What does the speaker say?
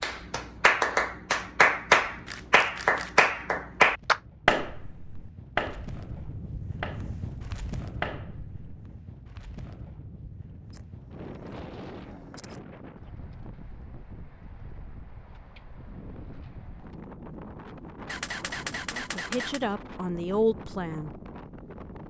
Hitch it up on the old plan.